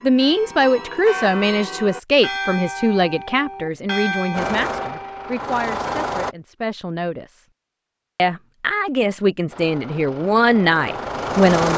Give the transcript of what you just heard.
The means by which Crusoe managed to escape from his two-legged captors and rejoin his master requires separate and special notice. "Yeah, I guess we can stand it here one night," went on